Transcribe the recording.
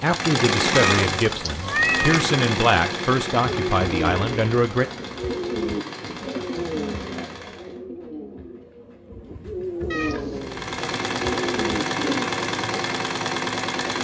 After the discovery of Gippsland, Pearson and Black first occupied the island under a great...